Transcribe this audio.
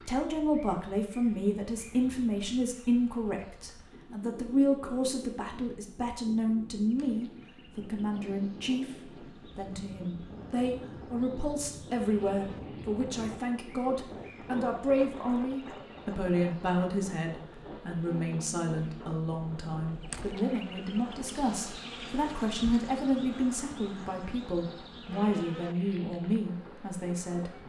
Tell General Barclay from me that his information is incorrect, and that the real course of the battle is better known to me, the Commander-in-Chief, than to him. They are repulsed everywhere, for which I thank God, and our brave army." Napoleon bowed his head and remained silent a long time. The living they did not discuss, for that question had evidently been settled by people wiser than you or me, as they said.